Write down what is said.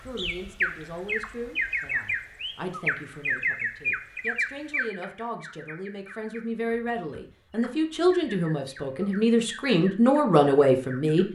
Truly, instinct is always true, said I. I'd thank you for another cup of tea. Yet, strangely enough, dogs generally make friends with me very readily, and the few children to whom I've spoken have neither screamed nor run away from me.